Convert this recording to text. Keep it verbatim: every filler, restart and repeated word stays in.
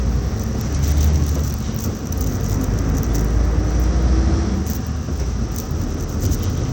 (no speech)